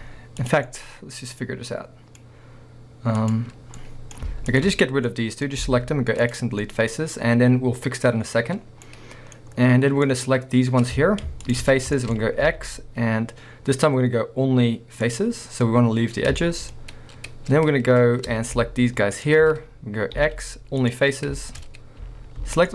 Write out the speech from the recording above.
In fact, let's just figure this out. Okay, just get rid of these two, just select them and go X and delete faces, and then we'll fix that in a second. And then we're gonna select these ones here, these faces, we're gonna go X, and this time we're gonna go only faces, so we wanna leave the edges. And then we're gonna go and select these guys here, we go X, only faces, select